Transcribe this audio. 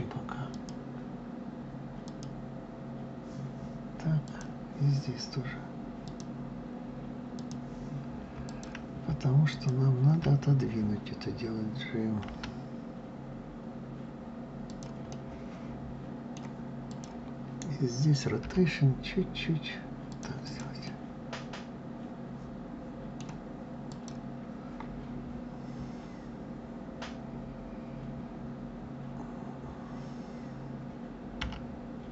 пока. Так, и здесь тоже. Потому что нам надо отодвинуть это дело джем. И здесь rotation чуть-чуть так сделать.